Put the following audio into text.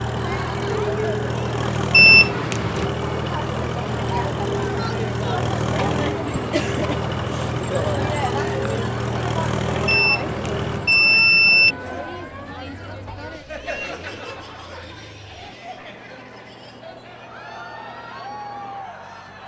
(no speech)